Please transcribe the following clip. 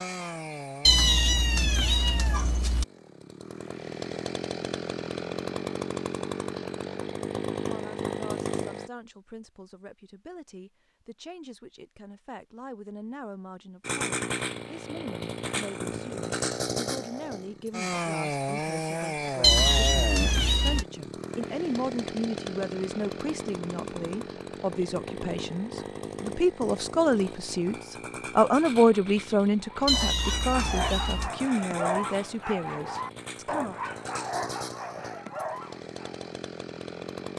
Substantial principles of reputability, the changes which it can effect lie within a narrow margin of power. This minimum, may be assumed, is ordinarily given at last expenditure. In any modern community where there is no priestly monopoly of these occupations, the people of scholarly pursuits are unavoidably thrown into contact with classes that are pecuniarily their superiors. It cannot